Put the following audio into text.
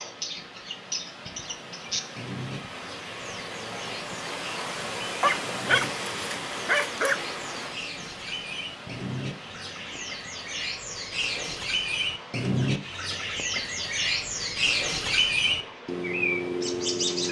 (no speech)